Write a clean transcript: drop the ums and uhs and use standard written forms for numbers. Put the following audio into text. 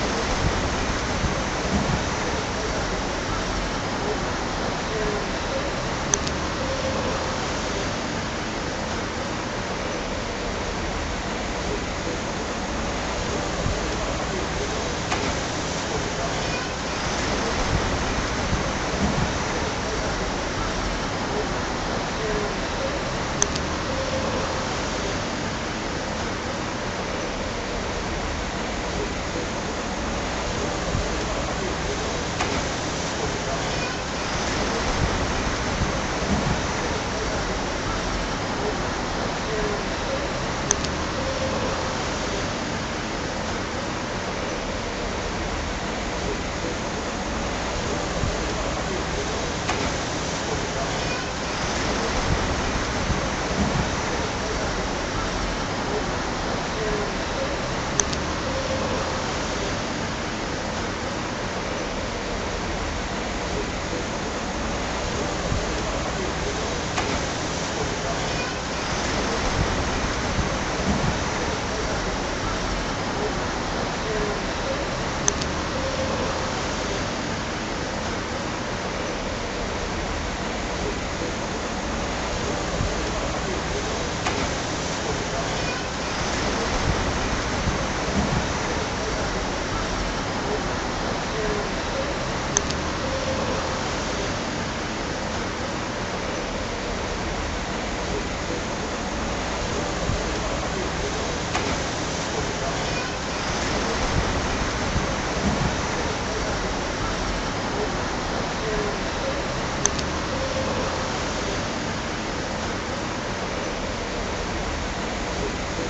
(no speech)